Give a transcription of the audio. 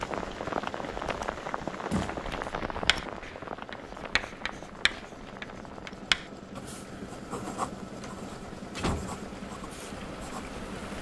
(no speech)